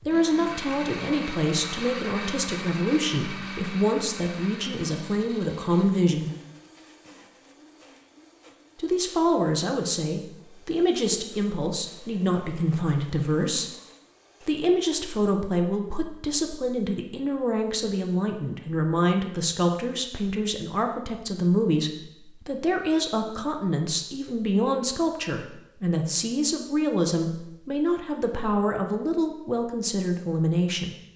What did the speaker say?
There is enough talent in any place to make an artistic revolution, if once that region is aflame with a common vision. To these followers I would say, the Imagist impulse need not be confined to verse. The Imagist photoplay will put discipline into the inner ranks of the enlightened and remind the sculptors, painters, and architects of the movies that there is a continence even beyond sculpture, and that seas of realism may not have the power of a little well-considered elimination.